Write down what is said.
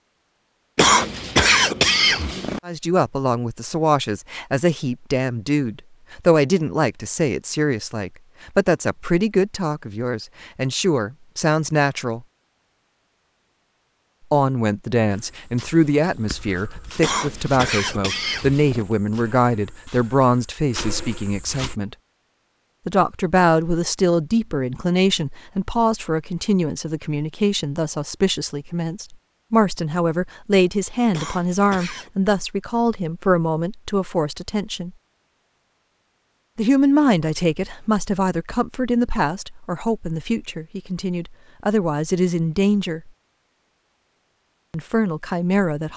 Sized you up along with the swashes as a heap damn dude, though I didn't like to say it serious-like. But that's a pretty good talk of yours, and sure, sounds natural. On went the dance, and through the atmosphere, thick with tobacco smoke, the native women were guided, their bronzed faces speaking excitement. The doctor bowed with a still deeper inclination, and paused for a continuance of the communication thus auspiciously commenced. Marston, however, laid his hand upon his arm, and thus recalled him for a moment to a forced attention. "The human mind, I take it, must have either comfort in the past or hope in the future," he continued. "Otherwise it is in danger. Infernal chimera that